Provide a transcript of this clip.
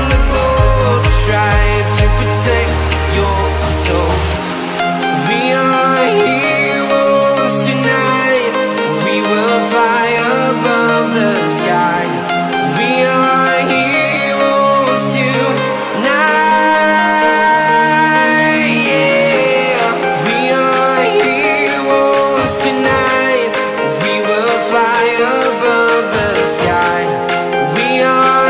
the gold, try to protect your soul. We are heroes tonight. We will fly above the sky. We are heroes tonight. Yeah, we are heroes tonight. We will fly above the sky. We are